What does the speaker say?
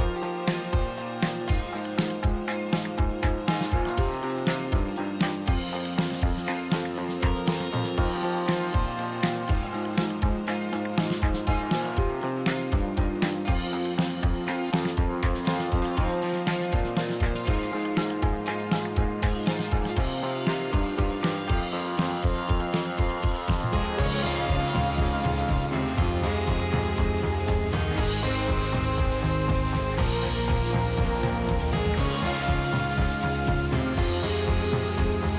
(no speech)